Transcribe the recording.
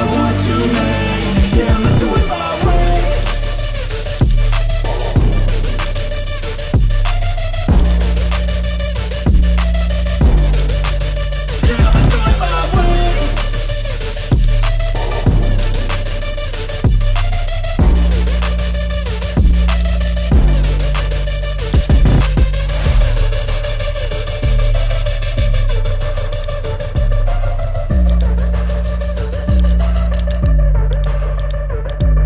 (no speech)